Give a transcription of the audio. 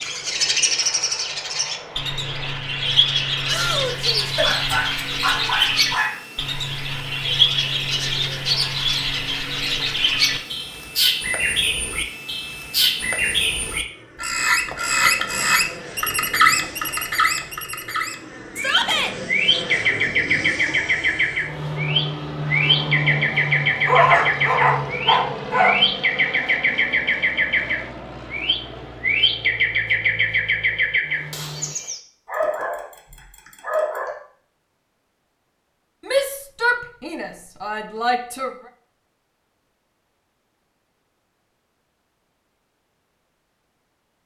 I'd like to...